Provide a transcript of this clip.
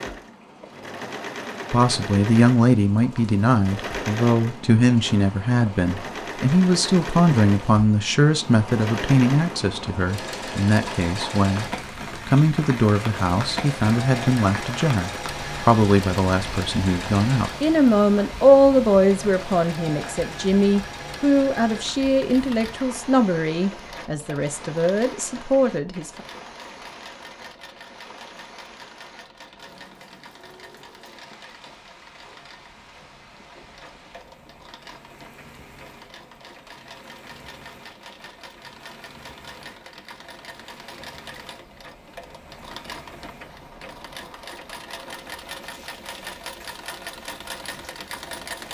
Possibly the young lady might be denied, although to him she never had been, and he was still pondering upon the surest method of obtaining access to her in that case when, coming to the door of the house, he found it had been left ajar, probably by the last person who had gone out. In a moment all the boys were upon him except Jimmy, who, out of sheer intellectual snobbery, as the rest averred, supported his father.